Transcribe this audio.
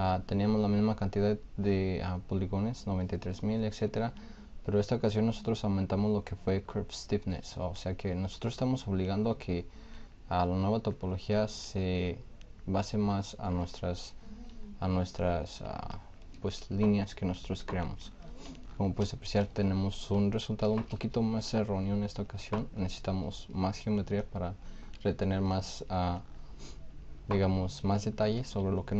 Teníamos la misma cantidad de poligones, 93,000, etcétera, pero esta ocasión nosotros aumentamos lo que fue curve stiffness, o sea que nosotros estamos obligando a que la nueva topología se base más a nuestras pues líneas que nosotros creamos. Como puedes apreciar, tenemos un resultado un poquito más erróneo en esta ocasión. Necesitamos más geometría para retener más digamos más detalles sobre lo que